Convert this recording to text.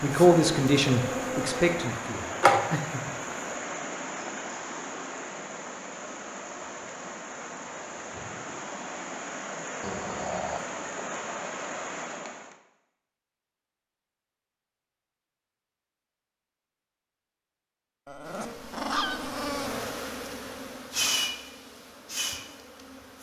We call this condition expectant fear.